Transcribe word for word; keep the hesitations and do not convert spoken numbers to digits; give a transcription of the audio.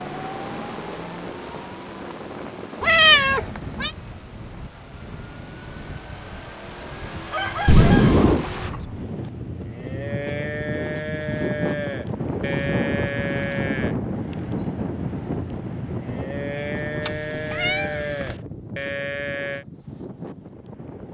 (no speech)